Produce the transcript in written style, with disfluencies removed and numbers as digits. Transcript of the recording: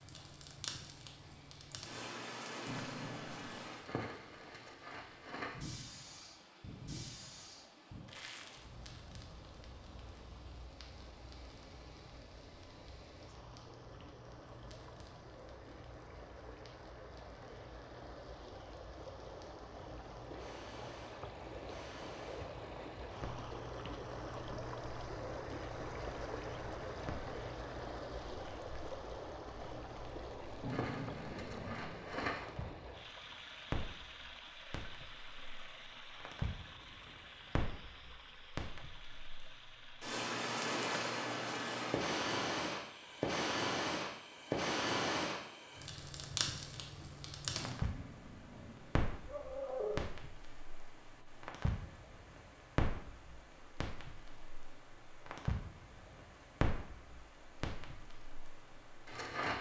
(no speech)